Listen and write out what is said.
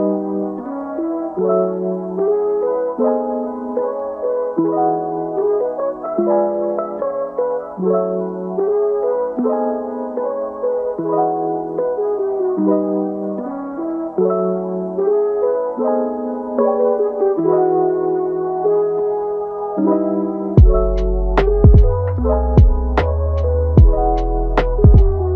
(no speech)